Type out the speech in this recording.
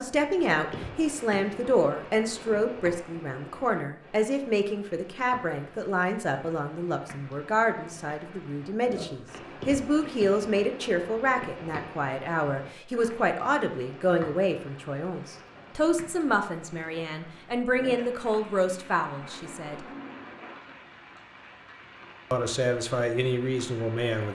Stepping out, he slammed the door and strode briskly round the corner, as if making for the cab rank that lines up along the Luxembourg Gardens side of the Rue de Médicis. His boot heels made a cheerful racket in that quiet hour. He was quite audibly going away from Troyon's. "Toast some muffins, Marianne, and bring in the cold roast fowls," she said. "Ought to satisfy any reasonable man with